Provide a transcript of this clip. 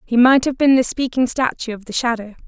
He might have been the speaking statue of the shadow.